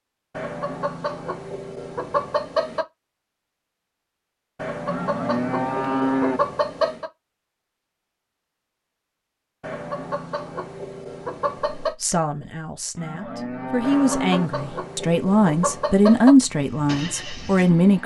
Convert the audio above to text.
Solomon Owl snapped, for he was angry. Straight lines, but in unstraight lines, or in many